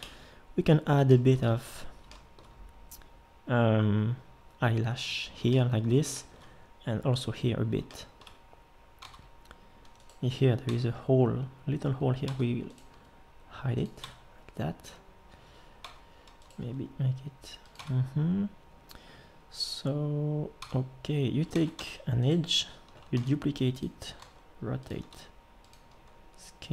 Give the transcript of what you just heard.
We can add a bit of eyelash here like this, and also here a bit. Here there is a hole, little hole here. We will hide it like that. Maybe make it so okay, you take an edge, you duplicate it, rotate,